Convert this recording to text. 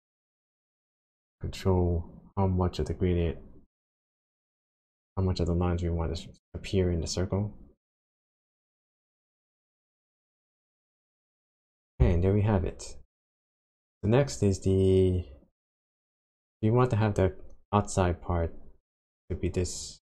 control how much of the gradient, how much of the lines we want to appear in the circle. And there we have it. The next is we want to have the outside part to be this